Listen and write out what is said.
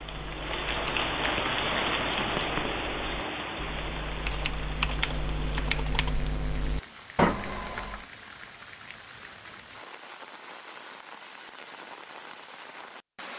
(no speech)